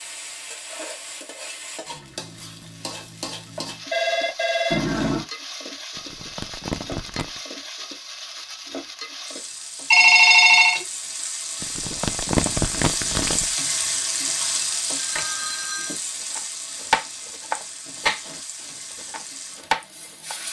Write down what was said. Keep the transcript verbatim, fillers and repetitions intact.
(no speech)